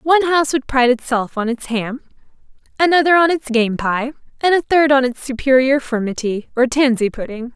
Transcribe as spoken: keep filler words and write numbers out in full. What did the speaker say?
One house would pride itself on its ham, another on its game pie, and a third on its superior firmity or tansy pudding.